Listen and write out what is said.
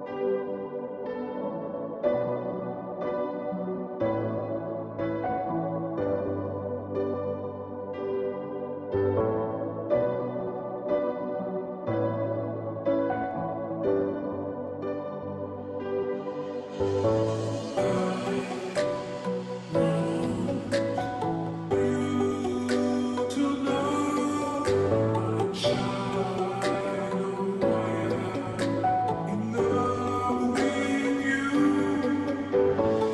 (no speech)